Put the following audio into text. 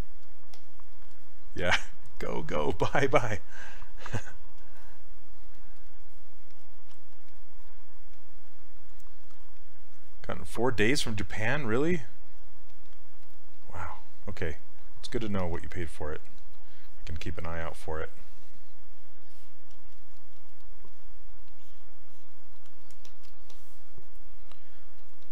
Yeah, go, bye. Gotten 4 days from Japan, really? Wow, okay. It's good to know what you paid for it. I can keep an eye out for it.